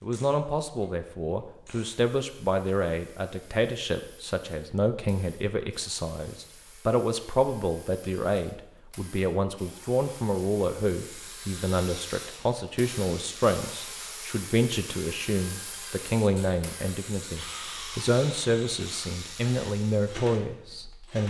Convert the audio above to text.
It was not impossible, therefore, to establish by their aid a dictatorship such as no king had ever exercised, but it was probable that their aid would be at once withdrawn from a ruler who, even under strict constitutional restraints, should venture to assume the kingly name and dignity. His own services seemed eminently meritorious, and